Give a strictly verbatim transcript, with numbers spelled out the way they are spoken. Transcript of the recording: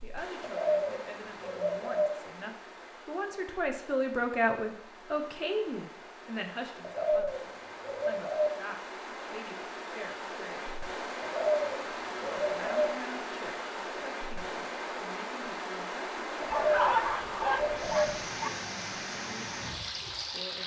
The other children had evidently been warned to say nothing, but once or twice Philly broke out with, "Oh, Katie," and then hushed himself up. I'm not that. Katie was very afraid.